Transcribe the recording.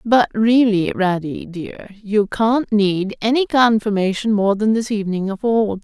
But really, Raddy, dear, you can't need any confirmation more than this evening affords.